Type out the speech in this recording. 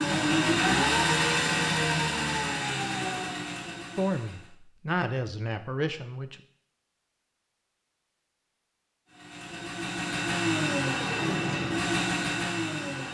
For me, not as an apparition, which